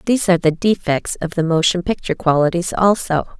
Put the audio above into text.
These are the defects of the motion picture qualities also.